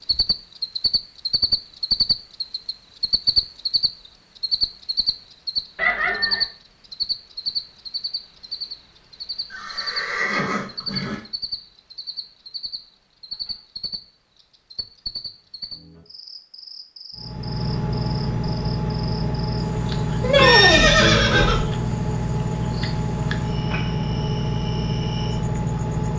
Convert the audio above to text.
(no speech)